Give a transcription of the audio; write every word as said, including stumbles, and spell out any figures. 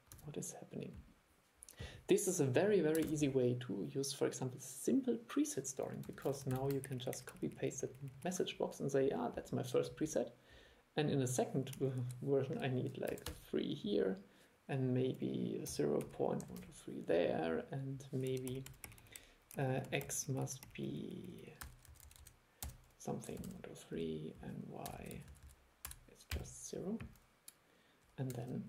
what is happening. This is a very, very easy way to use, for example, simple preset storing, because now you can just copy paste that message box and say, ah, that's my first preset. And in a second version, I need like three here and maybe zero point one two three there, and maybe uh, X must be something one two three and Y is just zero. And then